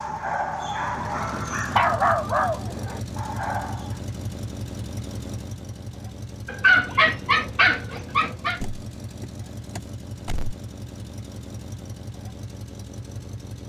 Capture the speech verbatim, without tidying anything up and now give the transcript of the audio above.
(no speech)